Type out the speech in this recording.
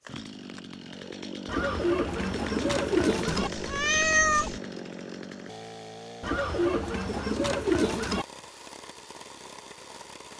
(no speech)